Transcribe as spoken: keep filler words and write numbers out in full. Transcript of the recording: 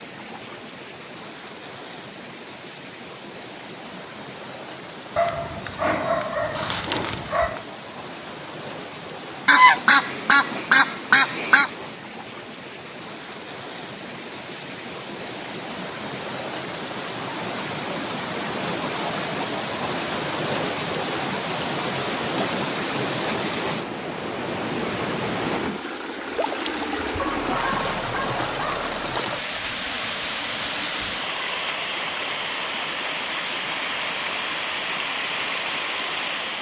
(no speech)